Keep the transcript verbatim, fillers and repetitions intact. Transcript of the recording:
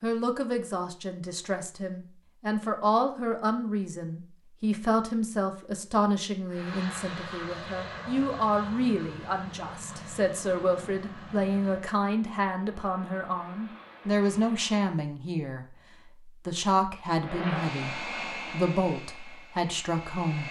Her look of exhaustion distressed him, and for all her unreason, he felt himself astonishingly in sympathy with her. "You are really unjust," said Sir Wilfrid, laying a kind hand upon her arm. There was no shamming here. The shock had been heavy. The bolt had struck home.